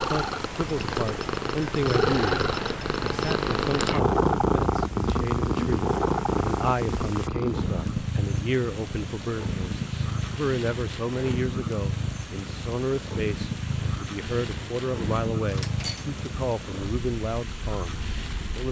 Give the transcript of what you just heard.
But for this part, one thing I do know, it sat in Stone Park, in the shade of a tree, with an eye upon the cane stalk, and an ear open for bird noises. Ever and ever so many years ago, in sonorous space, could be heard a quarter of a mile away, the future call from Reuben Loud's poem.